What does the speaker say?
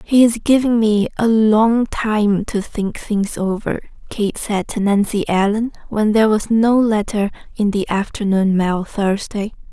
"He is giving me a long time to think things over," Kate said to Nancy Ellen when there was no letter in the afternoon mail Thursday.